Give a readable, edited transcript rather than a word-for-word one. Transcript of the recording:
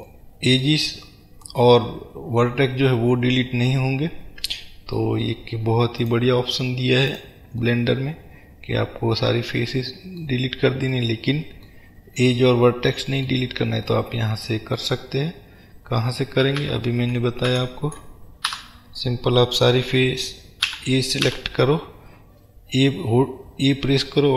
Edges और vertex जो है वो डिलीट नहीं होंगे। तो ये बहुत ही बढ़िया ऑप्शन दिया है ब्लेंडर में कि आपको सारी फेसेस डिलीट कर देनी, लेकिन एज और वर्टेक्स नहीं डिलीट करना है। तो आप यहाँ से कर सकते हैं। कहाँ से करेंगे अभी मैंने बताया आपको। सिंपल आप सारी फेस ए सिलेक्ट करो, ए प्रेस करो